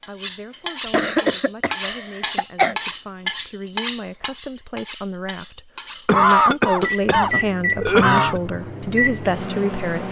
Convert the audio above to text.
I was therefore going with as much resignation as I could find to resume my accustomed place on the raft, when my uncle laid his hand upon my shoulder to do his best to repair it.